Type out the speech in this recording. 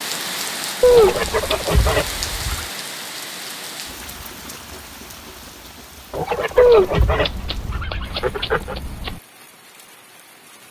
(no speech)